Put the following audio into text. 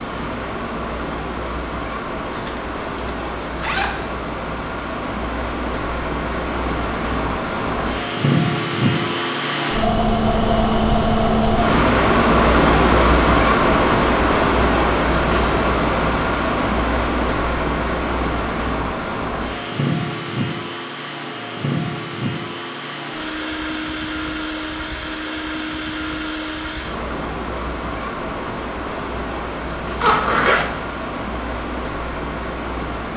(no speech)